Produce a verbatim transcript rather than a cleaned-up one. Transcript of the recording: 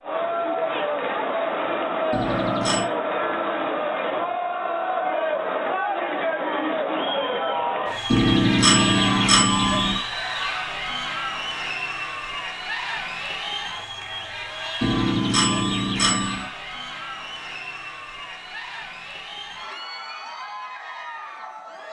(no speech)